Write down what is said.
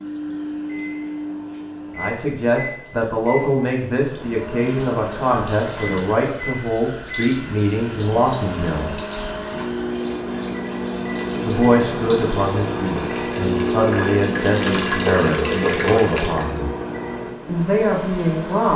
I suggest that the local make this the occasion of a contest for the right to hold street meetings in Laughing Mill. The boy stood upon his feet, and suddenly a deadly terror seized hold upon him. They are being robbed.